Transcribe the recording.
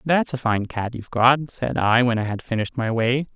"That's a fine cat you've got," said I when I had finished my whey.